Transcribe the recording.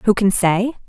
Who can say?